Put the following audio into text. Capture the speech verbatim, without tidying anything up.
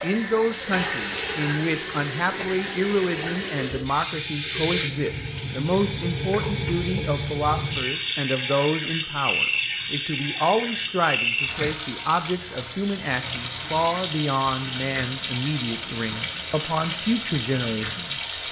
In those countries in which unhappily irreligion and democracy coexist, the most important duty of philosophers and of those in power is to be always striving to place the objects of human action far beyond man's immediate range upon future generations.